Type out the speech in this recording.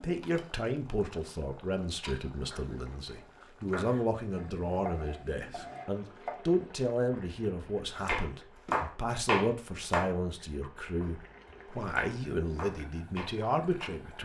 Take your time, Postlethorpe remonstrated Mr. Lindsay, who was unlocking a drawer in his desk, and don't tell anybody here of what's happened. Pass the word for silence to your crew. Why, you and Liddy need me to arbitrate between